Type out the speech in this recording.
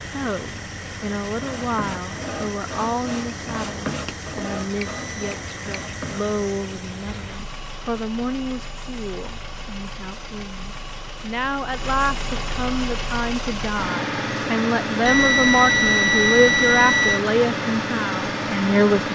So, in a little while they were all in the saddles, and the mist yet stretched low over the meadows, for the morning was cool and without wind. Now at last had come the time to die, and let them of the Markland who live hereafter layeth him how. And there was